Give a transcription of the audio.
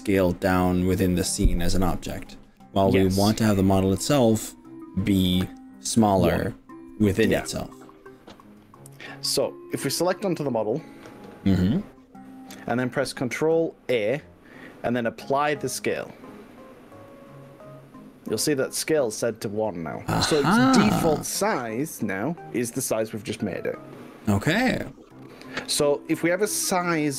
scaled down within the scene as an object, while we want to have the model itself be smaller within itself. So if we select onto the model, and then press Control-A, and then apply the scale, you'll see that scale is set to 1 now. So its default size now is the size we've just made it. Okay. So if we have a size